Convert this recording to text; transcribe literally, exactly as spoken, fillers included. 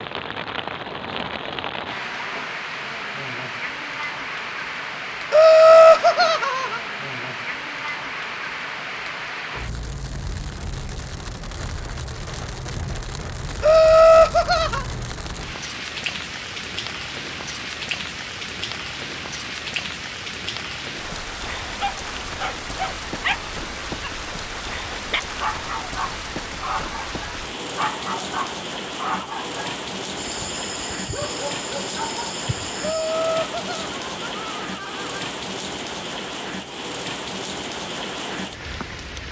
(no speech)